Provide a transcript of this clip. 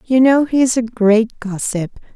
You know, he's a great gossip.